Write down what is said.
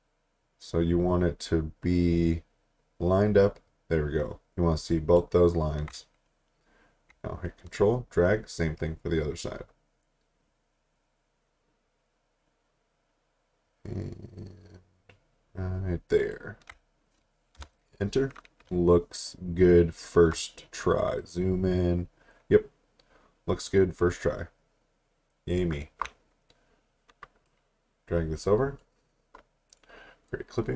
So you want it to be lined up. There we go. You want to see both those lines. Now hit Control, drag, same thing for the other side. And right there. Enter. Looks good first try. Zoom in. Yep. Looks good first try. Yay me. Drag this over. Great clipping.